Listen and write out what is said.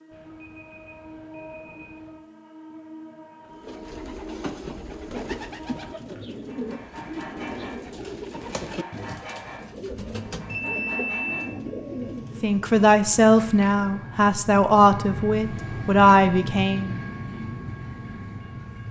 Think for thyself now, hast thou aught of wit, what I became?